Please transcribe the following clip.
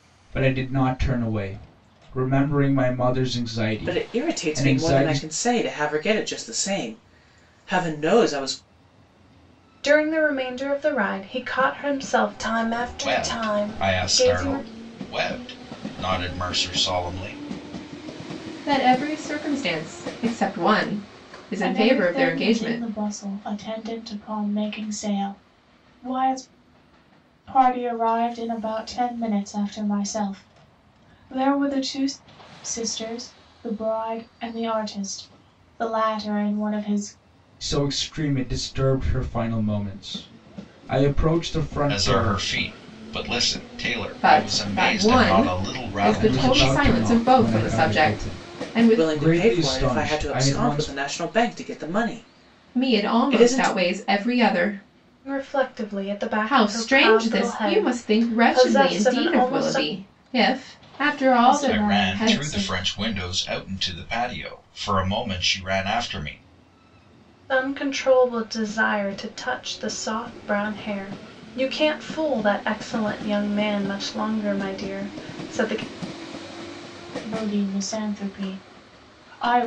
But I did not turn away, remembering my mother's anxiety. But it irritates me more than I can say to have her get it just the same. Heaven knows I was... During the remainder of the ride, he caught himself time after time. I asked, startled. Webbed, nodded Mercer solemnly. That every circumstance, except one, is in favor of their engagement. In the bustle attendant upon making sail. Wyatt's party arrived in about 10 minutes after myself. There were the 2 sisters, the bride, and the artist, the latter in one of his... So extreme it disturbed her final moments. I approached the front door. As are her feet. But listen, Taylor, I was amazed at how a little rattle... As the total silence of both on the subject. And with willing to pay for it if I had to abscond with the National Bank to get the money. Me, it almost outweighs every other. Reflectively at the back how of her strange this head, you must think wretchedly indeed of Willoughby, if, after all that I ran through the French windows out into the patio. For a moment she ran after me. Uncontrollable desire to touch the soft brown hair. You can't fool that excellent young man much longer, my dear, said the... Bodie misanthropy.